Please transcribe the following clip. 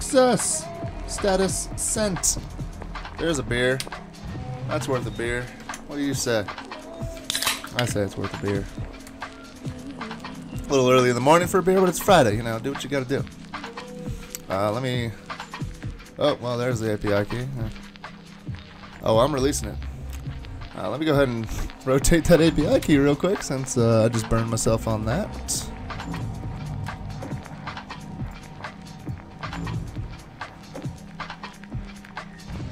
Success! Status sent. There's a beer. That's worth a beer. What do you say? I say it's worth a beer. A little early in the morning for a beer, but it's Friday, you know, do what you gotta do. Let me... Oh, well, there's the API key. Oh, I'm releasing it. Let me go ahead and rotate that API key real quick since I just burned myself on that.